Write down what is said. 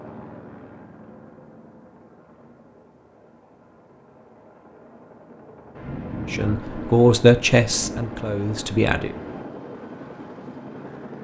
Cause their chests and clothes to be added.